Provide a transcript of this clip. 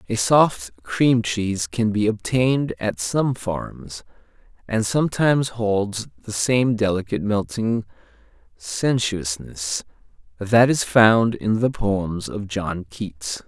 A soft cream cheese can be obtained at some farms, and sometimes holds the same delicate melting sensuousness that is found in the poems of John Keats.